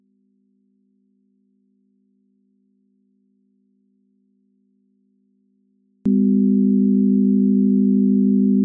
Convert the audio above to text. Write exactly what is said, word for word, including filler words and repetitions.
(no speech)